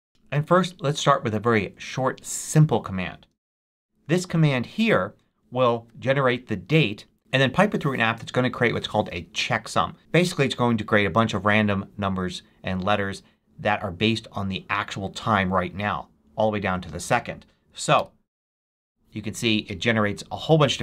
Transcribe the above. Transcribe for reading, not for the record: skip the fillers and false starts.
And first let's start with a very short, simple command. This command here will generate the date and then pipe it through an app that's going to create what's called a checksum. Basically it's going to create a bunch of random numbers and letters that are based on the actual time right now, all the way down to the second. So you can see it generates a whole bunch of